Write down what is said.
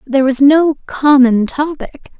There was no common topic.